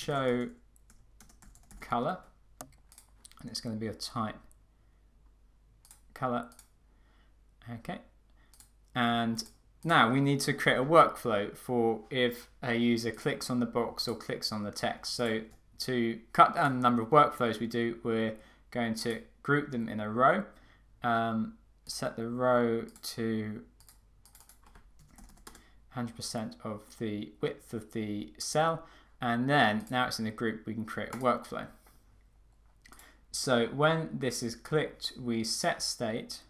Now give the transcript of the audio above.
show color, and it's going to be of type color. Okay, and now we need to create a workflow for if a user clicks on the box or clicks on the text. So to cut down the number of workflows we do, we're going to group them in a row. Set the row to 100% of the width of the cell, and then now it's in a group, we can create a workflow. So when this is clicked, we set state